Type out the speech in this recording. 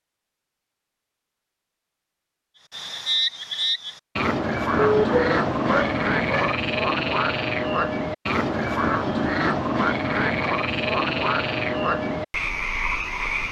(no speech)